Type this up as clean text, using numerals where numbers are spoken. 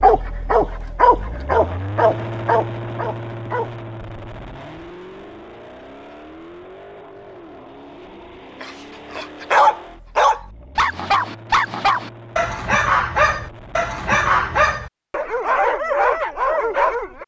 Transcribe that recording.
(no speech)